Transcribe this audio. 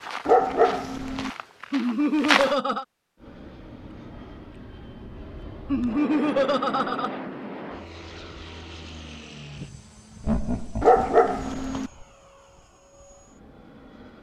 (no speech)